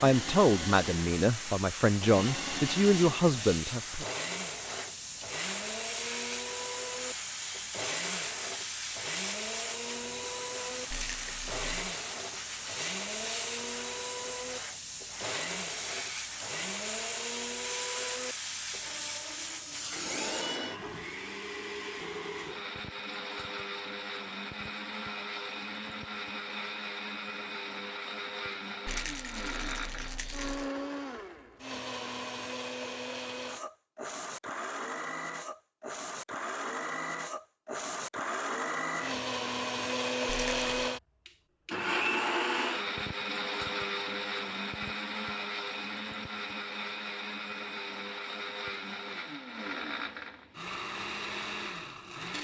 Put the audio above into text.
I am told, Madam Mina, by my friend John, that you and your husband have...